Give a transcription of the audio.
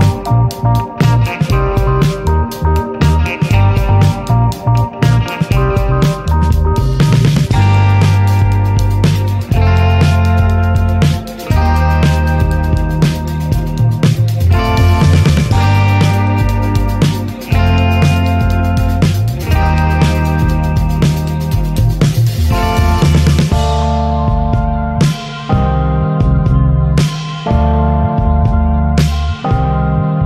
(no speech)